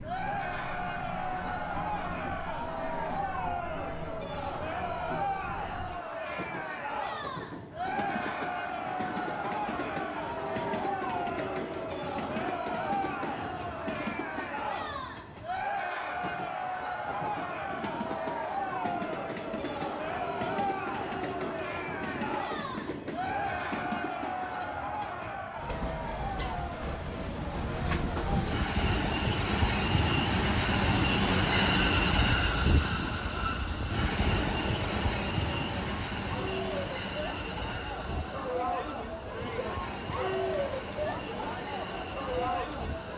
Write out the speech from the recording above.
(no speech)